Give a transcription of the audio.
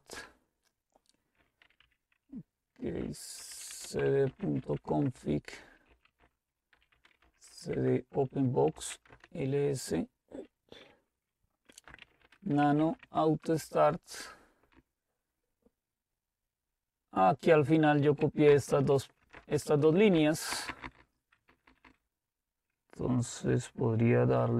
Ok, cd.config cd openbox ls nano auto start. Aquí al final yo copié estas dos líneas, entonces podría darle